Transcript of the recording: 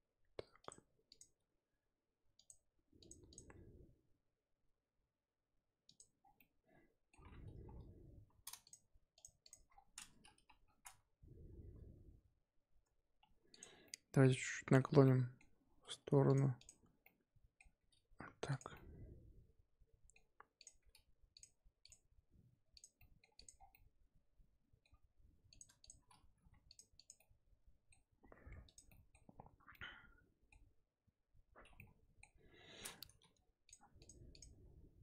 Давайте чуть-чуть наклоним в сторону. Так.